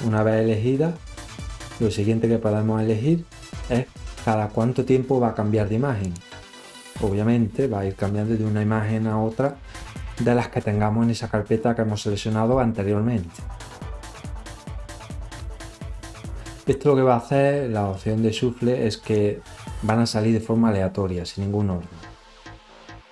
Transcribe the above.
Una vez elegida, lo siguiente que podemos elegir es cada cuánto tiempo va a cambiar de imagen. Obviamente va a ir cambiando de una imagen a otra de las que tengamos en esa carpeta que hemos seleccionado anteriormente. Esto lo que va a hacer la opción de shuffle es que van a salir de forma aleatoria, sin ningún orden.